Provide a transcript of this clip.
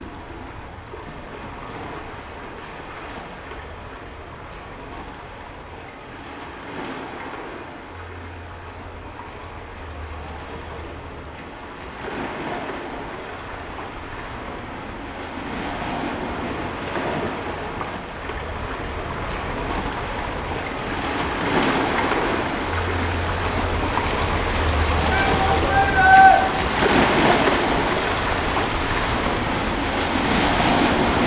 (no speech)